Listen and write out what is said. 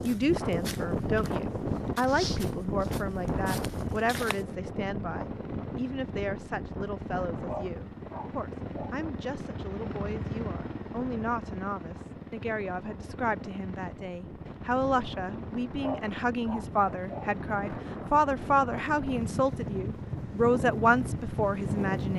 You do stand firm, don't you? I like people who are firm like that, whatever it is they stand by, even if they are such little fellows as you. Of course, I'm just such a little boy as you are, only not a novice. Negeryov had described to him that day how Elisha, weeping and hugging his father, had cried, "Father, father, how he insulted you!" rose at once before his imagination.